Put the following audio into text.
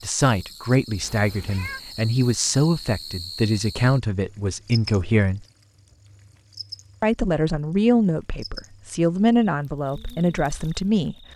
The sight greatly staggered him, and he was so affected that his account of it was incoherent. Write the letters on real note paper, seal them in an envelope, and address them to me,